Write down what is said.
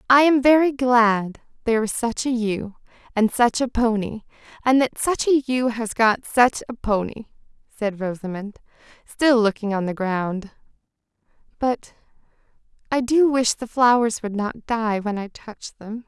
I am very glad there is such a you and such a pony, and that such a you has got such a pony, said Rosamond, still looking on the ground. But I do wish the flowers would not die when I touch them.